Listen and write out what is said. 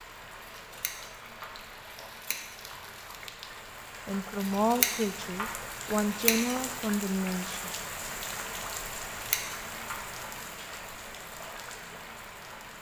And from all creatures, one general condemnation.